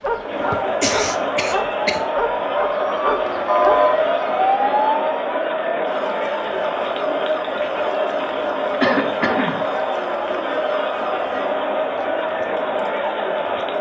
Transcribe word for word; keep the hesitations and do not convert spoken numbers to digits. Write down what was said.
(no speech)